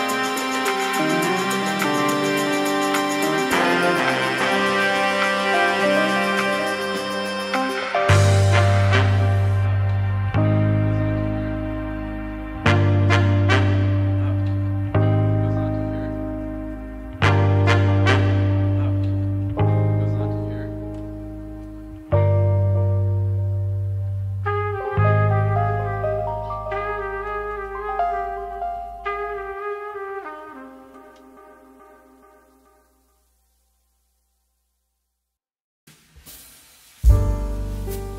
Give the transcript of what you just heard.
(no speech)